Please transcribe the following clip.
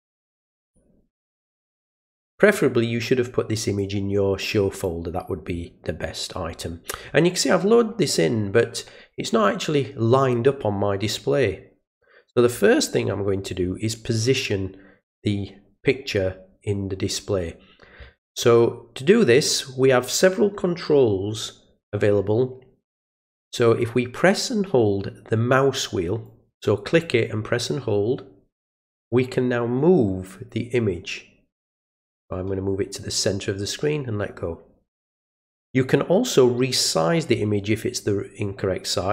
Preferably you should have put this image in your show folder. That would be the best item. And you can see I've loaded this in, but it's not actually lined up on my display. So the first thing I'm going to do is position the picture in the display. So to do this, we have several controls available. So if we press and hold the mouse wheel, so click it and press and hold, we can now move the image. I'm going to move it to the center of the screen and let go. You can also resize the image if it's the incorrect size.